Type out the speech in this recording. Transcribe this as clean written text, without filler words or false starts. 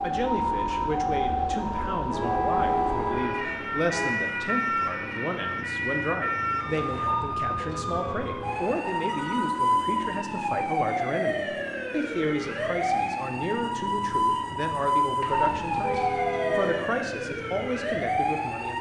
A jellyfish, which weighed 2 pounds when alive, would leave less than the 10th part of 1 ounce when dried. They may help in capturing small prey, or they may be used when the creature has to fight a larger enemy. The theories of crises are nearer to the truth than are the overproduction type. For the crisis is always connected with money